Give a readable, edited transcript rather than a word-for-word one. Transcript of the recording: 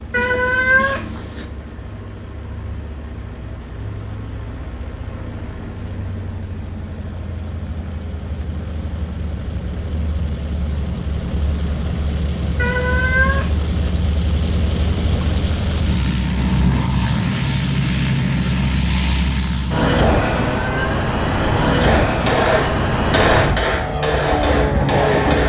(no speech)